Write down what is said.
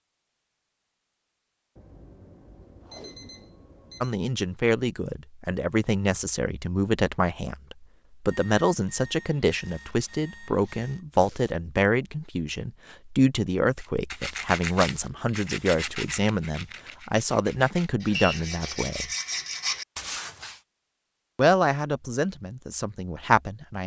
Found the engine fairly good, and everything necessary to move it at my hand, but the metal's in such a condition of twisted, broken, vaulted, and buried confusion due to the earthquake that, having run some hundreds of yards to examine them, I saw that nothing could be done in that way. Well, I had a presentiment that something would happen, and I